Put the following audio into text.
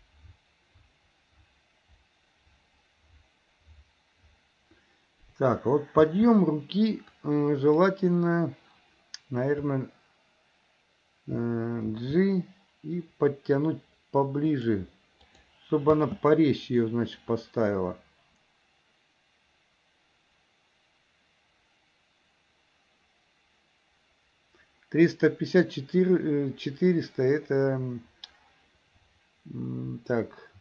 Так, вот подъем руки желательно, наверное, G и подтянуть поближе, чтобы она порезче ее, значит, поставила. $350-400 это так,